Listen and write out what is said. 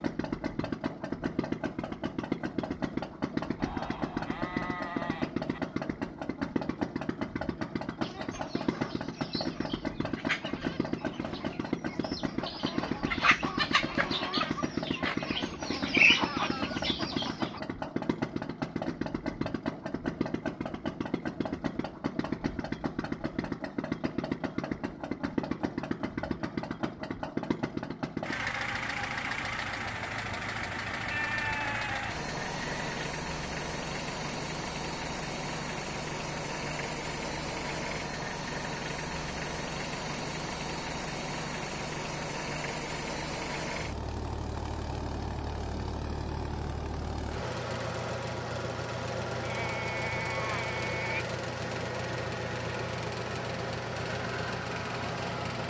(no speech)